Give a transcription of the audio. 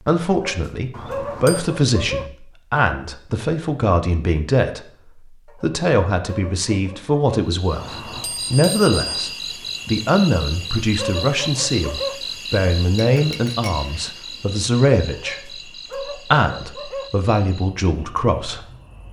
Unfortunately, both the physician and the faithful guardian being dead, the tale had to be received for what it was worth. Nevertheless, the unknown produced a Russian seal bearing the name and arms of the Tsarevich and a valuable jewelled cross.